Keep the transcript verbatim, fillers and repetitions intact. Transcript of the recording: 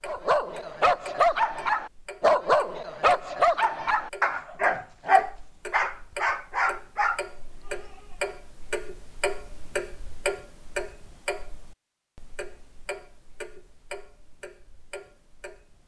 (no speech)